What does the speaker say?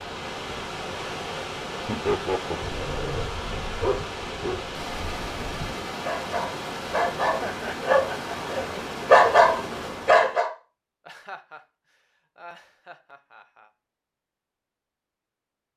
(no speech)